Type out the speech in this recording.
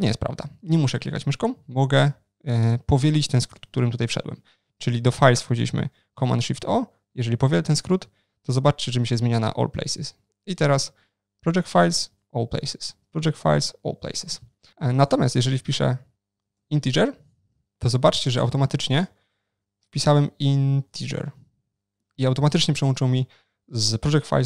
Nie jest prawda. Nie muszę klikać myszką, mogę powielić ten skrót, którym tutaj wszedłem. Czyli do Files wchodziliśmy Command-Shift-O. Jeżeli powielę ten skrót, to zobaczcie, że mi się zmienia na All Places. I teraz Project Files, All Places. Project Files, All Places. Natomiast jeżeli wpiszę integer, to zobaczcie, że automatycznie wpisałem integer. I automatycznie przełączył mi z Project Files